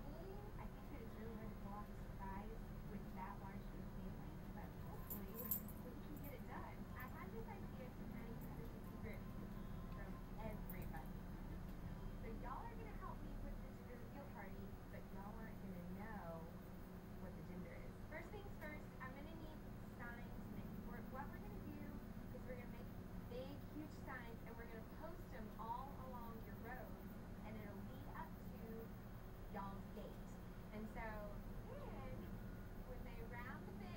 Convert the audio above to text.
I think that it's really hard to pull off a surprise with that large of a family, but hopefully we can get it done. I had this idea to kind of keep this a secret from everybody. So y'all are going to help me with the gender reveal party, but y'all aren't going to know what the gender is. First things first, I'm going to need signs made. What we're going to do is we're going to make big, huge signs, and we're going to post them all along your road, and it'll lead up to y'all's gate. And so then, when they round the bend,